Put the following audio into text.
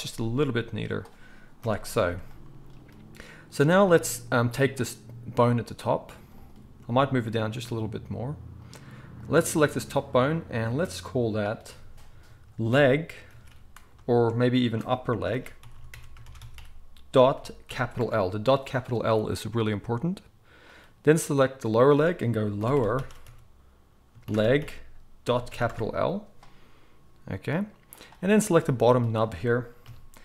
just a little bit neater, like so. So now let's take this bone at the top. I might move it down just a little bit more. Let's select this top bone and let's call that leg, or maybe even upper leg, dot capital L. The dot capital L is really important. Then select the lower leg and go lower leg dot capital L. Okay, and then select the bottom nub here